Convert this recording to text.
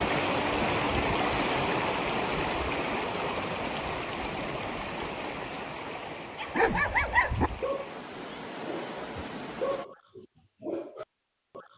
(no speech)